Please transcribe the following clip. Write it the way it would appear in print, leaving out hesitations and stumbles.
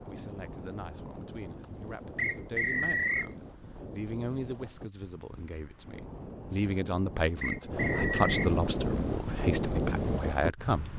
We selected a nice one between us, and he wrapped a piece of Daily Mail around it, leaving only the whiskers visible, and gave it to me. Leaving it on the pavement, I clutched the lobster and walked hastily back the way I had come.